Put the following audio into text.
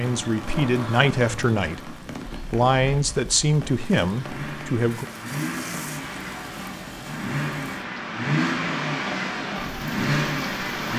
lines repeated night after night, lines that seemed to him to have